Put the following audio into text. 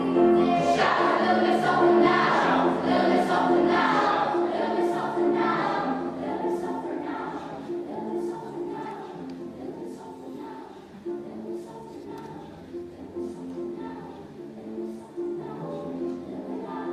(no speech)